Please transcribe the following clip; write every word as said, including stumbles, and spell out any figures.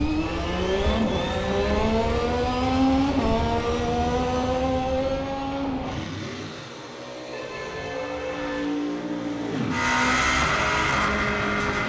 (no speech)